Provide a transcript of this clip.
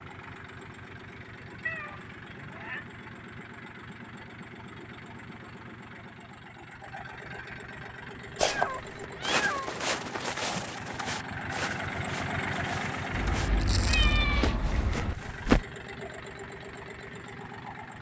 (no speech)